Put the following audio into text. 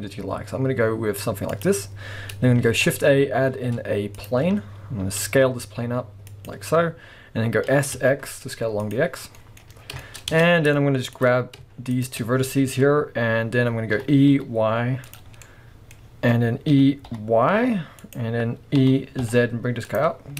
that you like. So I'm going to go with something like this. Then I'm going to go Shift A, add in a plane. I'm going to scale this plane up like so, and then go SX to scale along the X. And then I'm going to just grab these two vertices here, and then I'm going to go EY, and then EY, and then EZ, and bring this guy up.